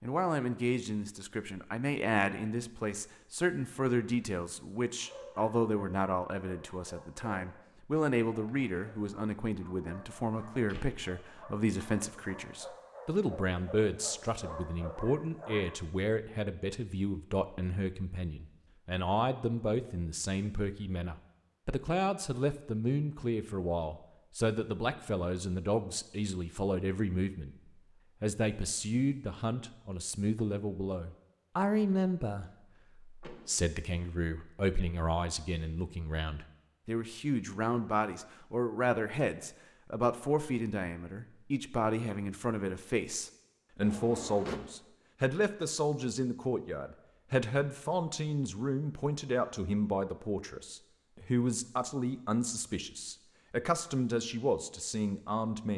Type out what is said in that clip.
And while I'm engaged in this description, I may add in this place certain further details which, although they were not all evident to us at the time, will enable the reader who is unacquainted with them to form a clearer picture of these offensive creatures. The little brown bird strutted with an important air to where it had a better view of Dot and her companion, and eyed them both in the same perky manner. But the clouds had left the moon clear for a while, so that the blackfellows and the dogs easily followed every movement, as they pursued the hunt on a smoother level below. "I remember," said the kangaroo, opening her eyes again and looking round. They were huge round bodies, or rather heads, about 4 feet in diameter, each body having in front of it a face. And 4 soldiers had left the soldiers in the courtyard, had had Fantine's room pointed out to him by the portress, who was utterly unsuspicious, accustomed as she was to seeing armed men